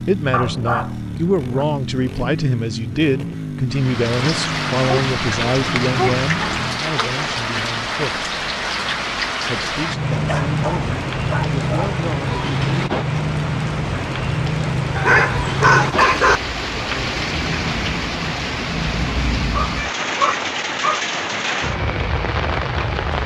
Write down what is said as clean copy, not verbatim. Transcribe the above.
It matters not. You were wrong to reply to him as you did, continued Aramis, following with his eyes the young man, now vanishing behind the cliff. Had speech kept the same telegram. It was well known that he believed it.